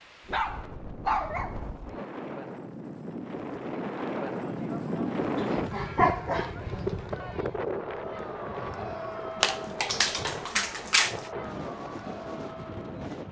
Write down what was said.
(no speech)